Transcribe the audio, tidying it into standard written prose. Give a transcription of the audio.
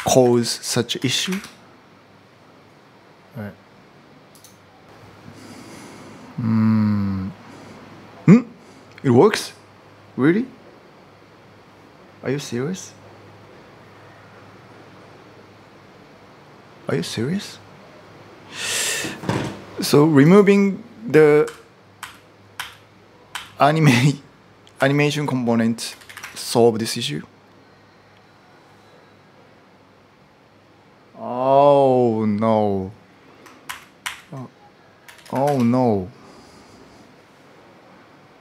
cause such an issue. Right. It works? Really? Are you serious? Are you serious? So removing the animation component solve this issue? Oh no. Oh no.